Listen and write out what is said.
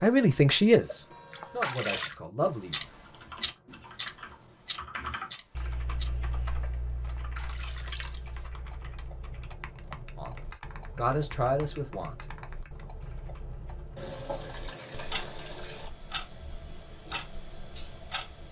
I really think she is. Not what I should call lovely. God has tried us with want.